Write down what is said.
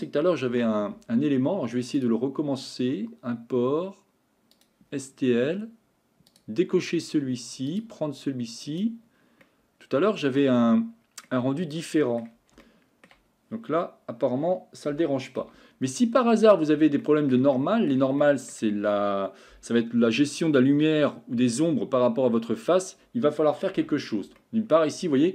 c'est que tout à l'heure j'avais un élément, je vais essayer de le recommencer, import, STL, décocher celui-ci, prendre celui-ci. Tout à l'heure j'avais un rendu différent. Donc là, apparemment, ça ne le dérange pas. Mais si par hasard vous avez des problèmes de normal, les normales, ça va être la gestion de la lumière ou des ombres par rapport à votre face, il va falloir faire quelque chose. D'une part, ici, vous voyez,